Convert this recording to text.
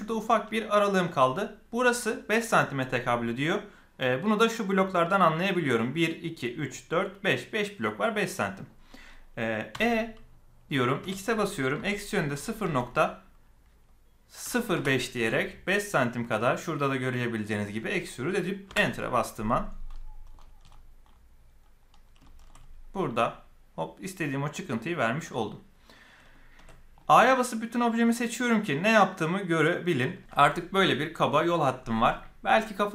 Burada ufak bir aralığım kaldı. Burası 5 cm'e tekabül ediyor. Bunu da şu bloklardan anlayabiliyorum. 1, 2, 3, 4, 5. 5 blok var, 5 santim. Diyorum. X'e basıyorum. Eksi yönde 0.05 diyerek 5 santim kadar şurada da görebileceğiniz gibi ekstrüt edip Enter'a bastığım an burada hop istediğim o çıkıntıyı vermiş oldum. A'ya basıp bütün objemi seçiyorum ki ne yaptığımı görebilin. Artık böyle bir kaba yol hattım var. Belki